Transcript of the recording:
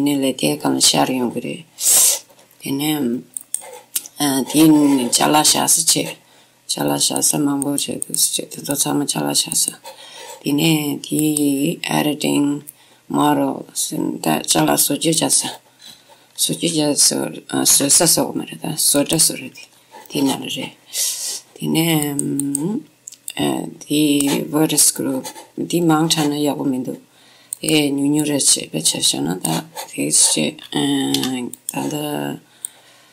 Nelle tie Kalasharium Guri. In Tin Chalashas, Chalashasa Mamboche, the Sama Chalashasa. Dine the editing morals and that Chalasojasa. Sojasa Sasso Merida, Sotasurity. Dinare. Dine the Vertis group, the mountain Yagumindu. New Rich, Betchana, that is, and